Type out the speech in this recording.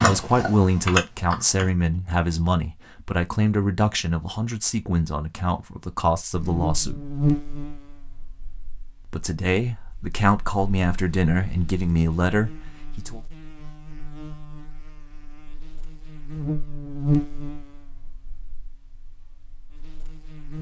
I was quite willing to let Count Seriman have his money, but I claimed a reduction of 100 sequins on account of the costs of the lawsuit. But today, the Count called me after dinner and giving me a letter, he told me